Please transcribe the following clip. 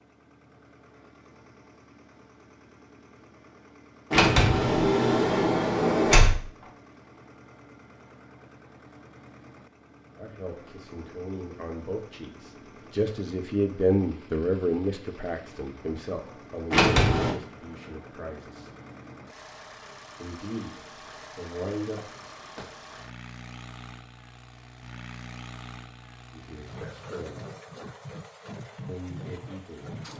felt kissing Tony on both cheeks, just as if he had been the Reverend Mr. Paxton himself on the distribution of prizes. Indeed, the wind-up is his best friend, whom he had eaten.